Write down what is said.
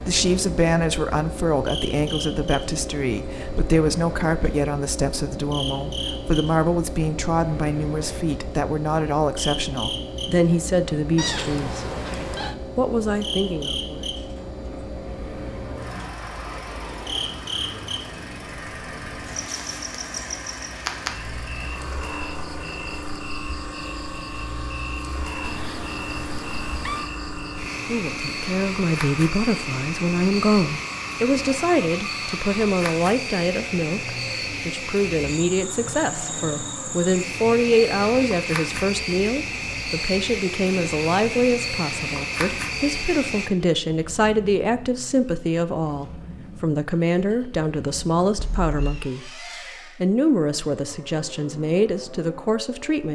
The sheaves of banners were unfurled at the angles of the baptistery, but there was no carpet yet on the steps of the Duomo, for the marble was being trodden by numerous feet that were not at all exceptional. Then he said to the beech trees, "What was I thinking of? Who will take care of my baby butterflies when I am gone?" It was decided to put him on a light diet of milk, which proved an immediate success, for within 48 hours after his first meal, the patient became as lively as possible. His pitiful condition excited the active sympathy of all, from the commander down to the smallest powder monkey, and numerous were the suggestions made as to the course of treatment